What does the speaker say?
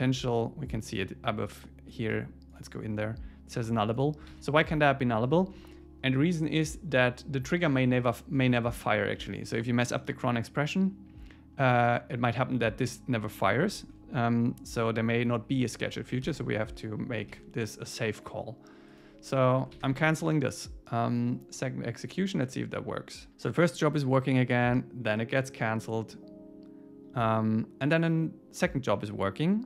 potential. We can see it above here. Let's go in there. It says nullable. So why can that be nullable? And the reason is that the trigger may never fire actually. So if you mess up the cron expression, it might happen that this never fires. So there may not be a scheduled future. So we have to make this a safe call. So I'm canceling this. Second execution, let's see if that works. So the first job is working again, then it gets canceled. And then a second job is working.